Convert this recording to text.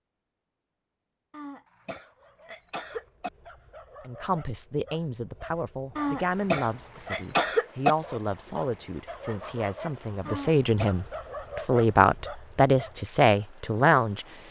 Encompass the aims of the powerful, the gamin loves the city. He also loves solitude, since he has something of the sage in him. Fleabot, that is to say, to lounge.